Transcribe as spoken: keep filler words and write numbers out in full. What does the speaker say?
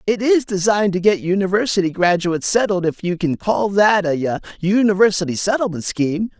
It is designed to get university graduates settled, if you can call that a uh, university settlement scheme.